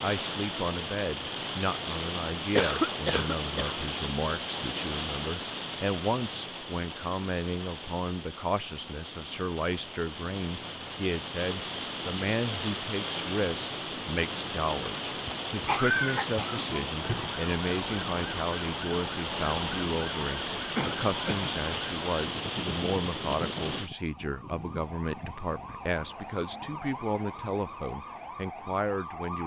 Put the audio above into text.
I sleep on a bed, not on an idea," was another of his remarks, which you remember. And once, when commenting upon the cautiousness of Sir Leicester Graham, he had said, "The man who takes risks makes dollars." His quickness of decision and amazing vitality Dorothy found bewildering, accustomed as she was to the more methodical procedure of a government department. Asked because two people on the telephone inquired when you